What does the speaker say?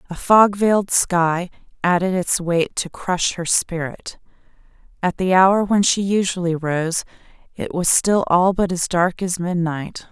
A fog-veiled sky added its weight to crush her spirit. At the hour when she usually rose, it was still all but as dark as midnight.